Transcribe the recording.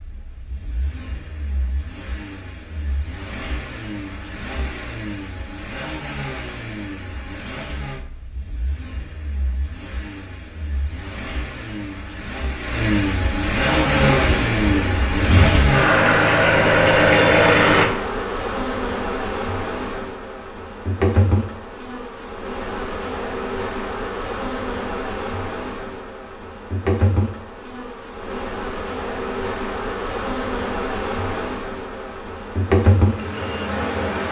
(no speech)